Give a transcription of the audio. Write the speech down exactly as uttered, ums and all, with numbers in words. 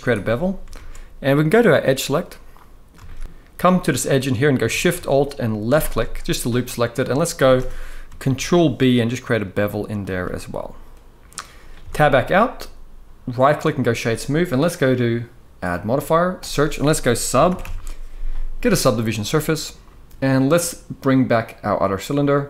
create a bevel. And we can go to our edge select, come to this edge in here and go Shift Alt and left click, just to loop select it. And let's go Control B and just create a bevel in there as well. Tab back out, right click and go Shade Smooth. And let's go to Add Modifier, Search, and let's go Sub, get a subdivision surface. And let's bring back our outer cylinder.